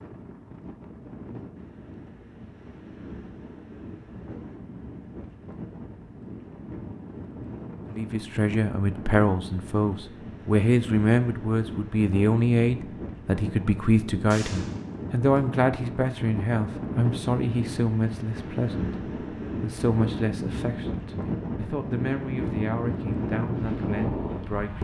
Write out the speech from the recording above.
Leave his treasure amid perils and foes, where his remembered words would be the only aid that he could bequeath to guide him. And though I'm glad he's better in health, I'm sorry he's so much less pleasant, and so much less affectionate to me. I thought the memory of the hour came down that glen, bright